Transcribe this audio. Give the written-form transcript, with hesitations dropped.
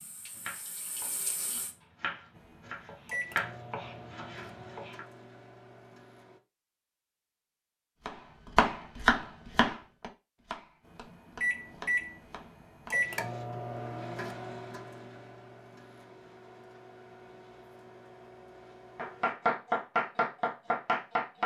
(no speech)